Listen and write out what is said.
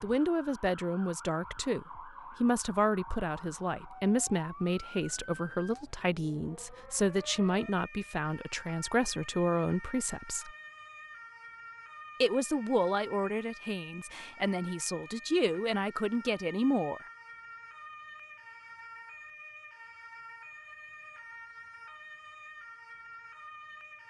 The window of his bedroom was dark, too. He must have already put out his light, and Miss Mapp made haste over her little tidyings so that she might not be found a transgressor to her own precepts. It was the wool I ordered at Haines, and then he sold it you, and I couldn't get any more.